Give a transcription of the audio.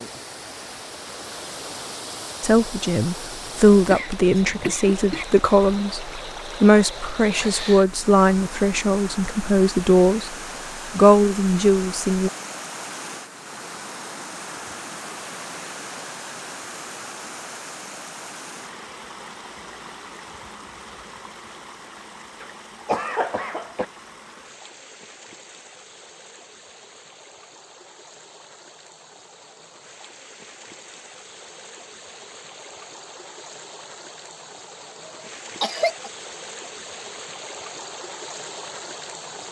Self-gem, filled up with the intricacies of the columns. The most precious woods line the thresholds and compose the doors. Gold and jewels sing.